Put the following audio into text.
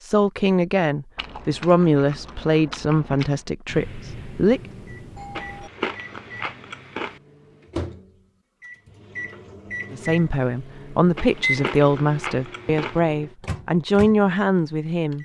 Soul King again. This Romulus played some fantastic tricks. Lick. The same poem. On the pictures of the old master, be as brave, and join your hands with him.